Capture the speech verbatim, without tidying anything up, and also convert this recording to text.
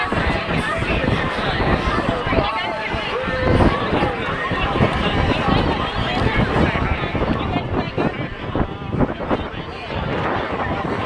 (no speech)